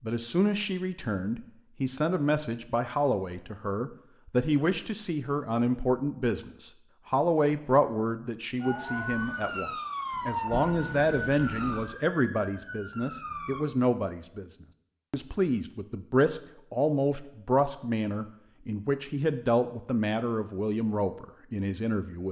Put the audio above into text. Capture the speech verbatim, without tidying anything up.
But as soon as she returned, he sent a message by Holloway to her that he wished to see her on important business. Holloway brought word that she would see him at once. As long as that avenging was everybody's business, it was nobody's business. He was pleased with the brisk, almost brusque manner in which he had dealt with the matter of William Roper in his interview with